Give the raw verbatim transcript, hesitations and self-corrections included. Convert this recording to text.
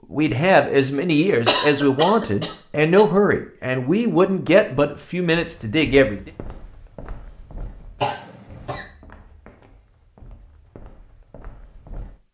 we'd have as many years as we wanted and no hurry, and we wouldn't get but a few minutes to dig every day.